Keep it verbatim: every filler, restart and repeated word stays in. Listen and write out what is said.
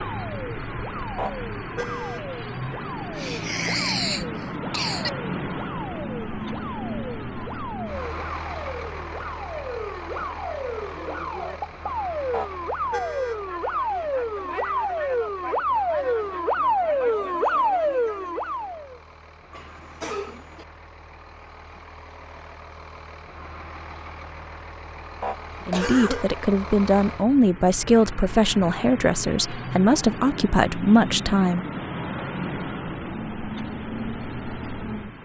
Indeed, that it could have been done only by skilled professional hairdressers and must have occupied much time.